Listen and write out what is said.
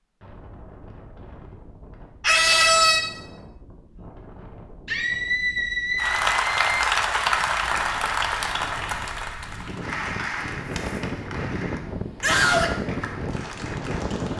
(no speech)